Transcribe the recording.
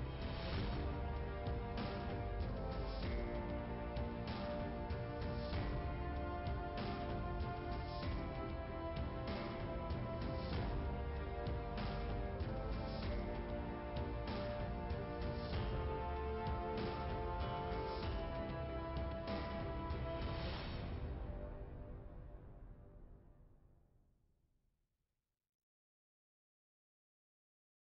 (no speech)